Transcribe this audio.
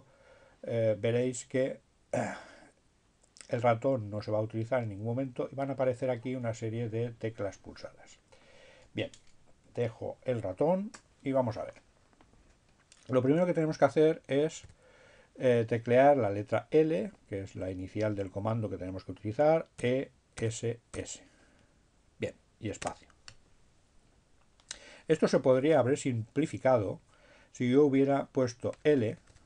veréis que el ratón no se va a utilizar en ningún momento y van a aparecer aquí una serie de teclas pulsadas. Bien, dejo el ratón y vamos a ver. Lo primero que tenemos que hacer es teclear la letra L, que es la inicial del comando que tenemos que utilizar, ESS. Bien, y espacio. Esto se podría haber simplificado si yo hubiera puesto L